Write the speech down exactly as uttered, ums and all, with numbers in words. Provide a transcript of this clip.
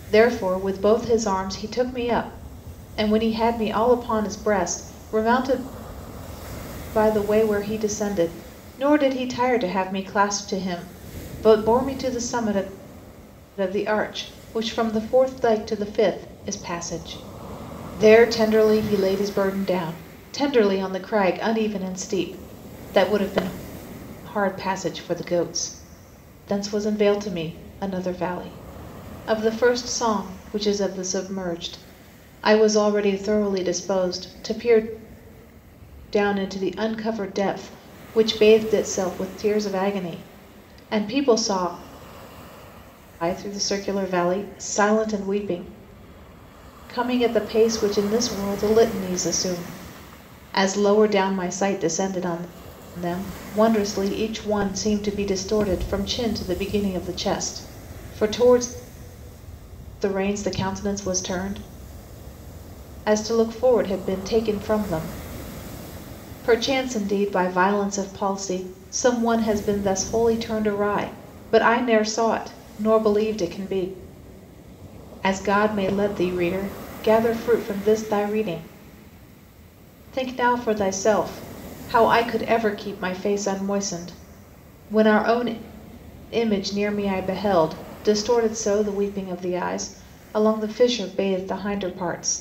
Therefore with both his arms he took me up, and when he had me all upon his breast, remounted by the way where he descended, nor did he tire to have me clasped to him, but bore me to the summit of, of the arch, which from the fourth dyke to the fifth is passage. There tenderly he laid his burden down, tenderly on the crag uneven and steep, that would have been hard passage for the goats. Thence was unveiled to me another valley. Of the first song, which is of the submerged, I was already thoroughly disposed to peer down into the uncovered depth, which bathed itself with tears of agony, and people saw I through the circular valley, silent and weeping, coming at the pace which in this world the litanies assume, as lower down my sight descended on them, wondrously each one seemed to be distorted from chin to the beginning of the chest, for towards the reins the countenance was turned, as to look forward had been taken from them. Perchance, indeed, by violence of palsy, some one has been thus wholly turned awry, but I ne'er saw it, nor believed it can be. As God may let thee, reader, gather fruit from this thy reading. Think now for thyself, how I could ever keep my face unmoistened, when our own image near me I beheld, distorted so the weeping of the eyes, along the fissure bathed the hinder parts,